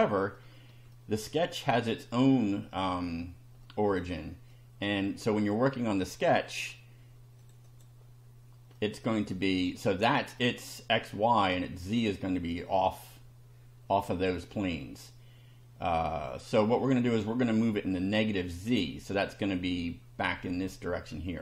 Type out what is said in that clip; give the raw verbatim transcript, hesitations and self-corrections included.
However, the sketch has its own um, origin, and so when you're working on the sketch, it's going to be, so that's its X, Y, and its Z is going to be off, off of those planes. Uh, so what we're going to do is we're going to move it in the negative Z, so that's going to be back in this direction here.